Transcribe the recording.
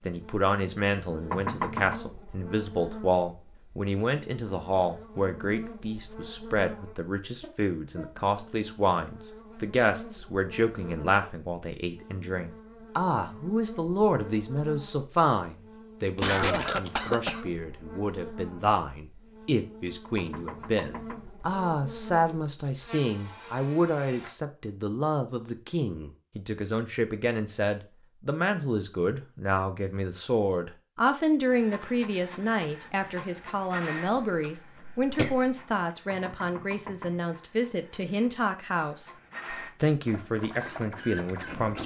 Then he put on his mantle and went to the castle, invisible to all. When he went into the hall, where a great feast was spread with the richest foods and the costliest wines, the guests were joking and laughing while they ate and drank. "Ah, who is the lord of these meadows so fine? They belong to Thrushbeard, who would have been thine, if his queen you had been." "Ah, sad must I sing, I would I had accepted the love of the king." He took his own shape again and said, "The mantle is good, now give me the sword." Often during the previous night, after his call on the Melburys, Winterbourne's thoughts ran upon Grace's announced visit to Hintock House. "Thank you for the excellent feeling which prompts